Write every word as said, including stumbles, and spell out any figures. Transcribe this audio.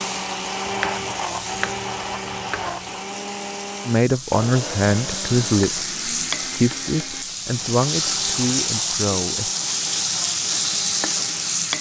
made of Honor's hand to his lips, kissed it, and swung it to and fro as